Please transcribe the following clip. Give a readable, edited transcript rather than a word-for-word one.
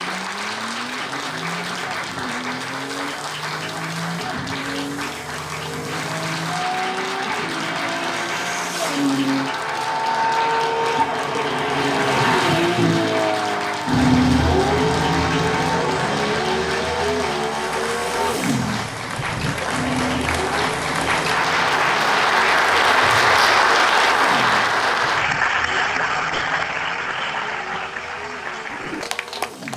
(no speech)